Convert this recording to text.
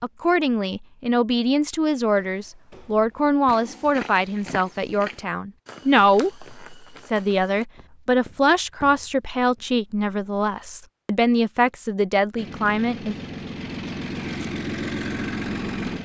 Accordingly, in obedience to his orders, Lord Cornwallis fortified himself at Yorktown. "No," said the other, but a flush crossed her pale cheek nevertheless. It had been the effects of the deadly climate